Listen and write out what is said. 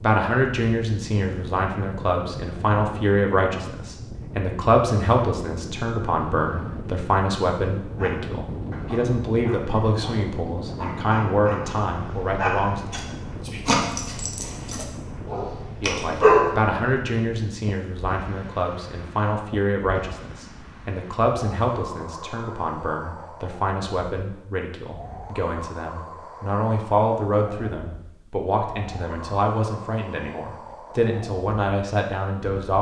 About 100 juniors and seniors resigned from their clubs in a final fury of righteousness, and the clubs in helplessness turned upon Byrne, their finest weapon, ridicule. He doesn't believe that public swimming pools and kind word and time will right the wrongs of About 100 juniors and seniors resigned from their clubs in a final fury of righteousness, and the clubs in helplessness turned upon Byrne, their finest weapon, ridicule. Going to them, not only followed the road through them, but walked into them until I wasn't frightened anymore. Did it until one night I sat down and dozed off